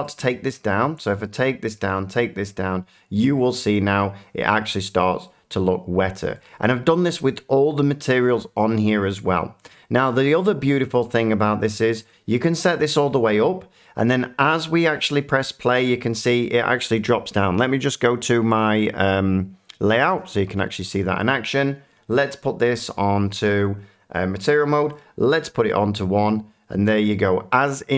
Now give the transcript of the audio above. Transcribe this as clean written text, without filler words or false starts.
to take this down. So if I take this down, you will see now it actually starts to look wetter. And I've done this with all the materials on here as well. Now, the other beautiful thing about this is you can set this all the way up, and then as we actually press play, you can see it actually drops down. Let me just go to my layout so you can actually see that in action. Let's put this onto material mode. Let's put it onto 1, and there you go. As